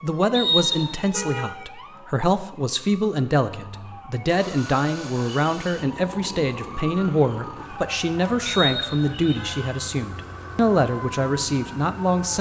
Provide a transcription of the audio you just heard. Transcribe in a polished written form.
The weather was intensely hot. Her health was feeble and delicate. The dead and dying were around her in every stage of pain and horror, but she never shrank from the duty she had assumed. In a letter which I received not long since